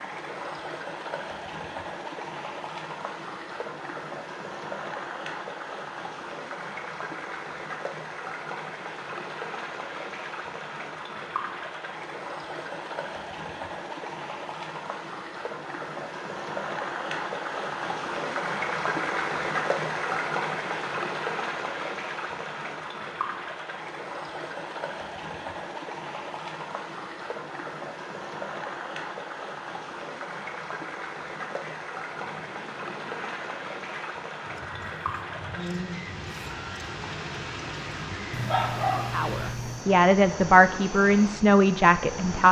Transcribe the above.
He added as the barkeeper in snowy jacket and tie.